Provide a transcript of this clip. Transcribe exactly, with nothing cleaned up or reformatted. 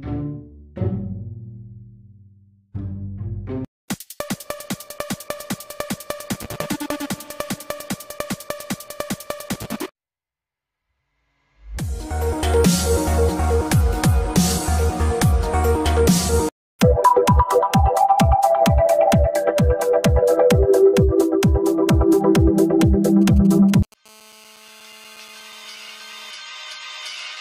(no speech)